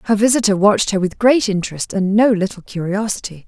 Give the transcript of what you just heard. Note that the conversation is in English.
Her visitor watched her with great interest and no little curiosity.